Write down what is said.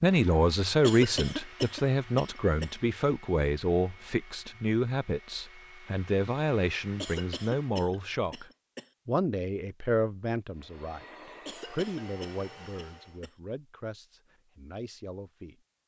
Many laws are so recent that they have not grown to be folkways or fixed new habits, and their violation brings no moral shock. One day a pair of bantams arrived, pretty little white birds with red crests and nice yellow feet.